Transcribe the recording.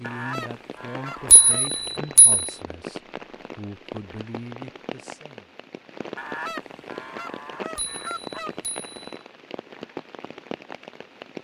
being that form prostrate and pulseless, who could believe it the same?